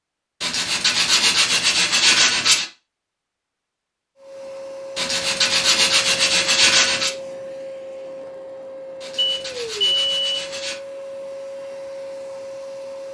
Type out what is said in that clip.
(no speech)